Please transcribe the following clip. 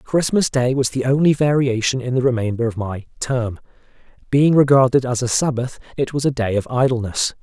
Christmas Day was the only variation in the remainder of my term. Being regarded as a Sabbath, it was a day of idleness.